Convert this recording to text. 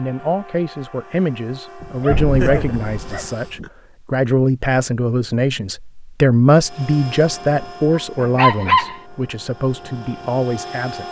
and in all cases where images, originally recognized as such, gradually pass into hallucinations, there must be just that force or liveliness, which is supposed to be always absent.